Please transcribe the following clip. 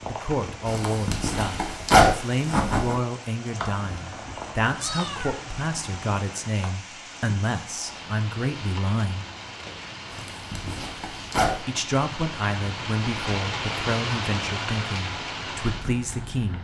The court all wool and stuff, the flame of royal anger dying. That's how court plaster got its name, unless I'm greatly lying. Each dropped one eyelid when before the throne he ventured thinking 'twould please the king